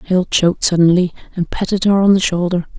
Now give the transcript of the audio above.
Hill choked suddenly and patted her on the shoulder.